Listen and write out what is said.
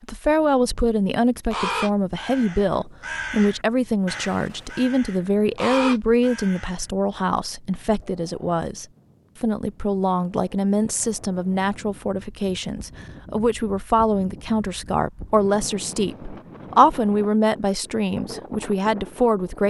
The farewell was put in the unexpected form of a heavy bill, in which everything was charged, even to the very air we breathed in the pastoral house, infected as it was. Infinitely prolonged like an immense system of natural fortifications, of which we were following the counterscarp, or lesser steep. Often we were met by streams, which we had to ford with great